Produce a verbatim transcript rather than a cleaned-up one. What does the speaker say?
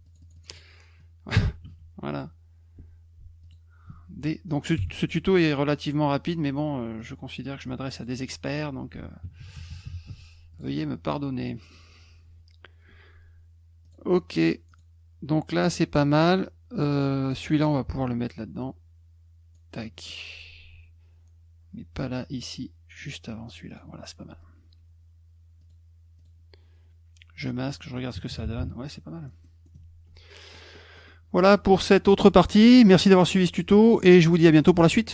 Voilà. Des... Donc ce, ce tuto est relativement rapide, mais bon, euh, je considère que je m'adresse à des experts, donc euh, veuillez me pardonner. Ok, donc là c'est pas mal. Euh, Celui-là on va pouvoir le mettre là-dedans. Tac. Mais pas là, ici, juste avant celui-là. Voilà, c'est pas mal. Je masque, je regarde ce que ça donne. Ouais, c'est pas mal. Voilà pour cette autre partie. Merci d'avoir suivi ce tuto et je vous dis à bientôt pour la suite.